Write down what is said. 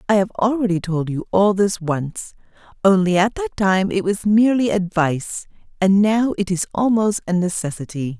I have already told you all this once, only at that time it was merely advice, and now it is almost a necessity.